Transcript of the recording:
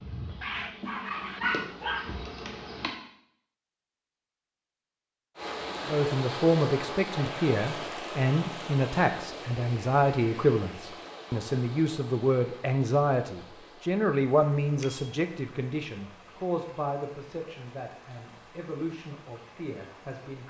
both in the form of expectant fear and in attacks and anxiety equivalents. In the use of the word anxiety, generally one means a subjective condition caused by the perception that an evolution of fear has been